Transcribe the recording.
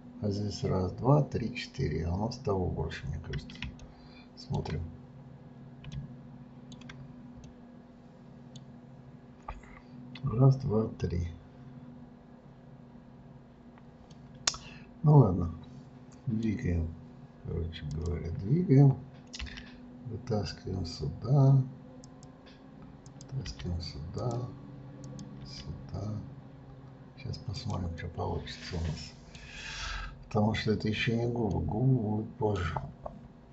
А здесь 1, 2, 3, 4. А у нас того больше, мне кажется. Смотрим. Раз, два, три. Ну ладно. Двигаем. Короче говоря, двигаем. Вытаскиваем сюда. Вытаскиваем сюда. Сюда. Сейчас посмотрим, что получится у нас. Потому что это еще не губа. Губа будет позже.